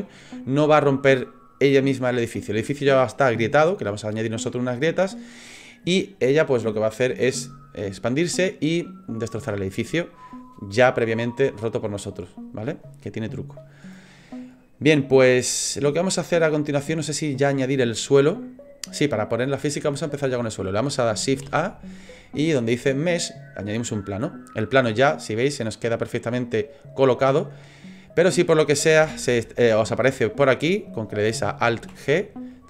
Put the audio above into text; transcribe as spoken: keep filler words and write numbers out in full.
no va a romper ella misma el edificio. El edificio ya está agrietado, que le vamos a añadir nosotros unas grietas, y ella pues lo que va a hacer es expandirse y destrozar el edificio ya previamente roto por nosotros, ¿vale? Que tiene truco. Bien, pues lo que vamos a hacer a continuación, no sé si ya añadir el suelo. Sí, para poner la física vamos a empezar ya con el suelo. Le vamos a dar Shift A y donde dice Mesh añadimos un plano. El plano ya, si veis, se nos queda perfectamente colocado. Pero si por lo que sea se, eh, os aparece por aquí, con que le deis a Alt G,